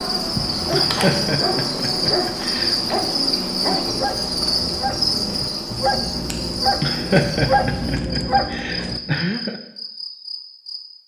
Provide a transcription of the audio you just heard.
(no speech)